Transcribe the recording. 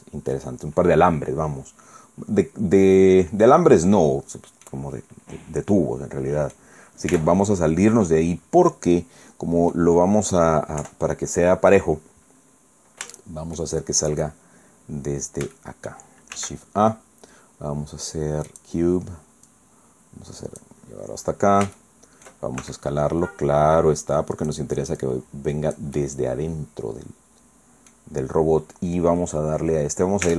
interesante. Un par de alambres, vamos. De alambres no, como de tubos en realidad. Así que vamos a salirnos de ahí porque como lo vamos para que sea parejo, vamos a hacer que salga desde acá. Shift A, vamos a hacer Cube, llevarlo hasta acá, vamos a escalarlo, claro está, porque nos interesa que venga desde adentro del robot y vamos a darle a vamos a ir